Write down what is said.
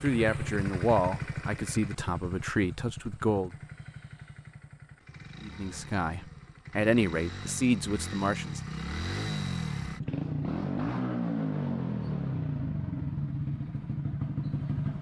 Through the aperture in the wall, I could see the top of a tree touched with gold. Evening sky. At any rate, the seeds which the Martians...